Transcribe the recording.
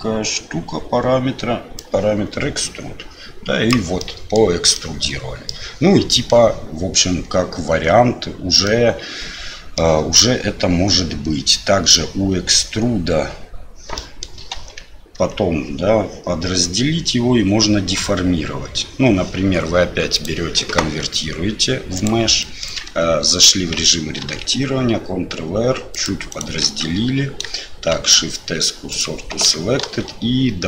штука параметра экструд. Да, и вот поэкструдировали. Ну и типа, в общем, как вариант уже это может быть. Также у экструда потом, да, подразделить его и можно деформировать. Ну, например, вы опять берете, конвертируете в Mesh, зашли в режим редактирования, Ctrl-R, чуть подразделили. Так, Shift-S, курсор to selected и